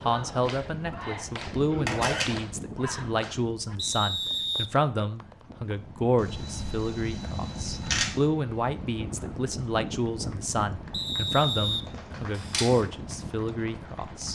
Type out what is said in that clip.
Hans held up a necklace of blue and white beads that glistened like jewels in the sun. In front of them hung a gorgeous filigree cross. Blue and white beads that glistened like jewels in the sun. In front of them hung a gorgeous filigree cross.